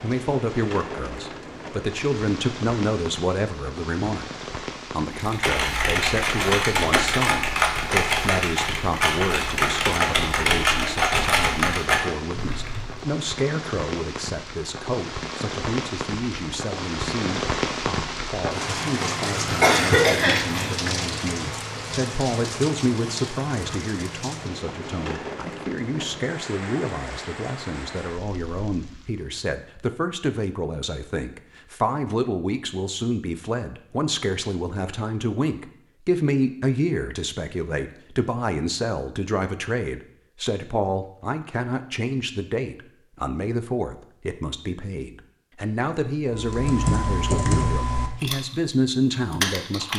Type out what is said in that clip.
You may fold up your work, girls. But the children took no notice whatever of the remark. On the contrary, they set to work at once sewing, if that is the proper word to describe an operation such as I have never before witnessed. No scarecrow would accept this coat. Such boots as these you seldom see. Paul, it's a single fascinating said Paul, it fills me with surprise to hear you talk in such a tone. I fear you scarcely realize the blessings that are all your own. Peter said, the 1st of April, as I think. 5 little weeks will soon be fled. One scarcely will have time to wink. Give me a year to speculate, to buy and sell, to drive a trade. Said Paul, I cannot change the date. On May the 4th, it must be paid. And now that he has arranged matters with Muriel, he has business in town that must be